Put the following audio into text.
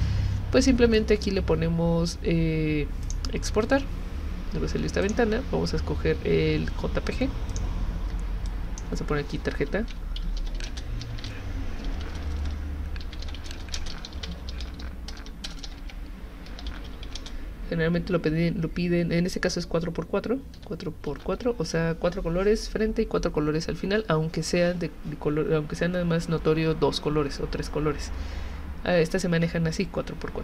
pues simplemente aquí le ponemos exportar. Debe salir esta ventana. Vamos a escoger el JPG. Vamos a poner aquí tarjeta. Generalmente lo piden, en este caso es 4x4, o sea 4 colores frente y 4 colores al final, aunque sea aunque sea nada más notorio 2 colores o 3 colores. Estas se manejan así, 4x4.